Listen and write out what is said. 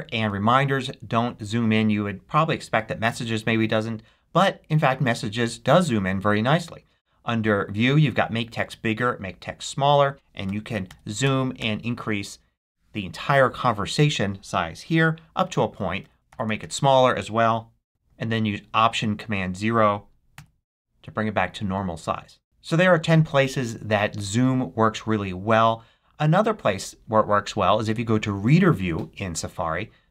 and reminders don't zoom in. You would probably expect that Messages maybe doesn't, but in fact Messages does zoom in very nicely. Under View you've got Make Text Bigger, Make Text Smaller, and you can zoom and increase the entire conversation size here up to a point, or make it smaller as well, and then use Option Command 0 to bring it back to normal size. So there are 10 places that zoom works really well. Another place where it works well is if you go to Reader View in Safari.